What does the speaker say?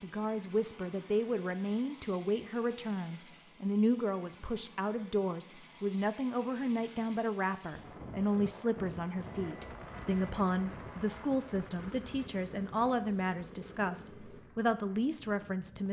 The guards whispered that they would remain to await her return, and the new girl was pushed out of doors with nothing over her nightgown but a wrapper, and only slippers on her feet. Upon the school system, the teachers, and all other matters discussed, without the least reference to